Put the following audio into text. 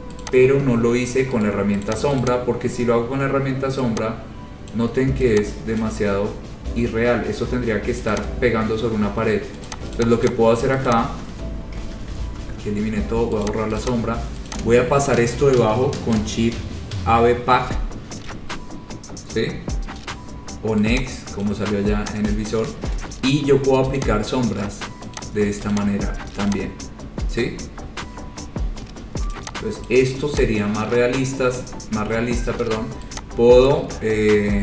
pero no lo hice con la herramienta sombra, porque si lo hago con la herramienta sombra, noten que es demasiado irreal, eso tendría que estar pegando sobre una pared. Entonces lo que puedo hacer acá, aquí eliminé todo, voy a borrar la sombra, voy a pasar esto debajo con Shift AB Pack, ¿sí? O Next, como salió allá en el visor, y yo puedo aplicar sombras de esta manera también, ¿sí? Entonces esto sería más realista, perdón. Puedo